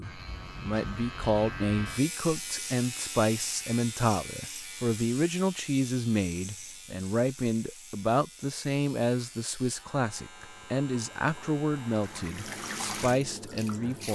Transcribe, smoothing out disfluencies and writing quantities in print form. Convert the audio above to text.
might be called a recooked and spiced Emmentaler, for the original cheese is made and ripened about the same as the Swiss classic, and is afterward melted, spiced, and reformed